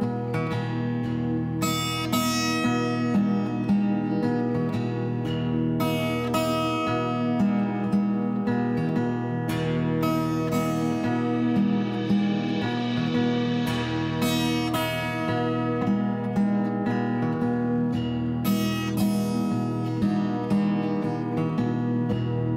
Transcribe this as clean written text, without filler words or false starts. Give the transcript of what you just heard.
(no speech)